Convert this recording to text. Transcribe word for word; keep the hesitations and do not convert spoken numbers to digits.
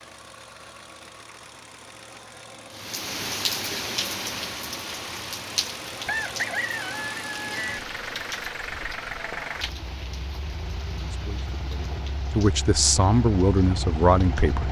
To which this somber wilderness of rotting paper